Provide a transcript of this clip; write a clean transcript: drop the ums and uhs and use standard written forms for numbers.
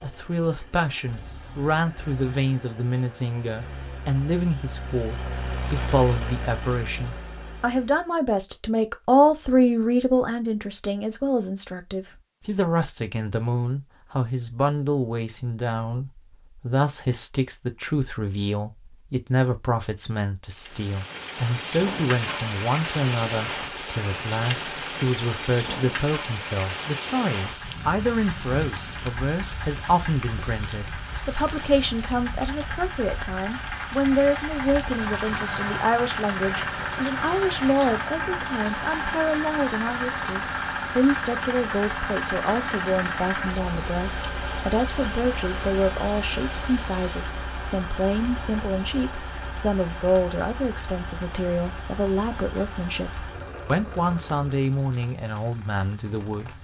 A thrill of passion ran through the veins of the Minnesänger, and leaving his horse, he followed the apparition. I have done my best to make all three readable and interesting, as well as instructive. 'Tis the rustic in the moon, how his bundle weighs him down. Thus his sticks the truth reveal, it never profits men to steal. And so he went from one to another, till at last he was referred to the Pope himself. The story, either in prose or verse, has often been printed. The publication comes at an appropriate time, when there is an awakening of interest in the Irish language, and an Irish lore of every kind unparalleled in our history. Thin circular gold plates were also worn fastened on the breast, and as for brooches, they were of all shapes and sizes, some plain, simple, and cheap, some of gold or other expensive material, of elaborate workmanship. Went one Sunday morning an old man to the wood,